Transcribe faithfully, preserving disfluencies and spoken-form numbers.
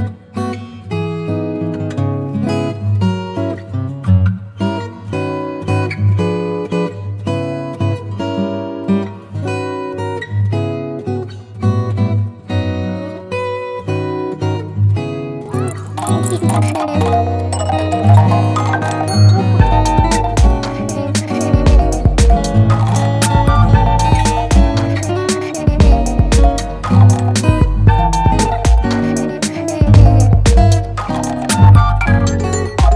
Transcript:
(no speech)